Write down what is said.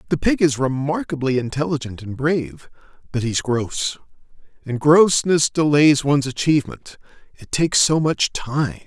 The pig is remarkably intelligent and brave, but he's gross. And grossness delays one's achievement. It takes so much time.